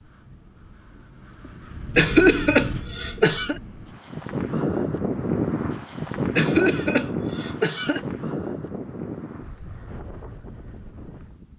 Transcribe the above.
(no speech)